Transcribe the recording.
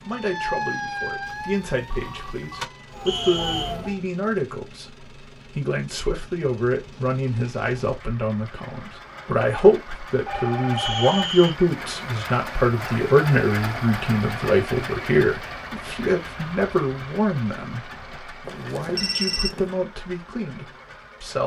Might I trouble you for it? The inside page, please. With the leading articles. He glanced swiftly over it, running his eyes up and down the columns. But I hope that to lose one of your boots is not part of the ordinary routine of life over here. If you have never worn them, why did you put them out to be cleaned?